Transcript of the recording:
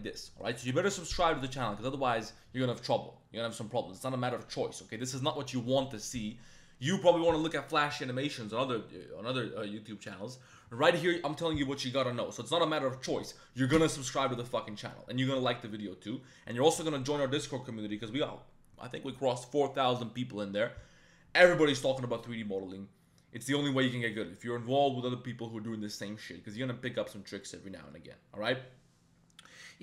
this, all right? So you better subscribe to the channel, because otherwise you're gonna have trouble. You're gonna have some problems. It's not a matter of choice, okay? This is not what you want to see. You probably want to look at flash animations on other YouTube channels. Right here, I'm telling you what you gotta know. So it's not a matter of choice. You're gonna subscribe to the fucking channel, and you're gonna like the video too. And you're also gonna join our Discord community, because I think we crossed 4,000 people in there. Everybody's talking about 3D modeling. It's the only way you can get good, if you're involved with other people who are doing the same shit, because you're gonna pick up some tricks every now and again, all right?